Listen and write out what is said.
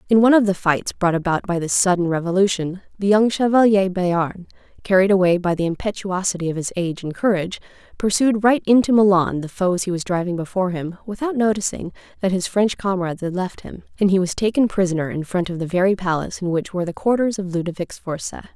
In one of the fights brought about by this sudden revolution, the young Chevalier Bayard, carried away by the impetuosity of his age and courage, pursued right into Milan the foes he was driving before him without noticing that his French comrades had left him, and he was taken prisoner in front of the very palace in which were the quarters of Ludovic's Forces.